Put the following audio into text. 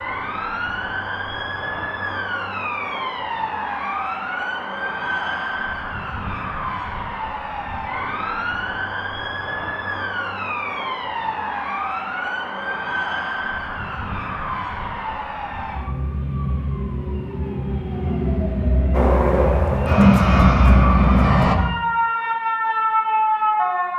(no speech)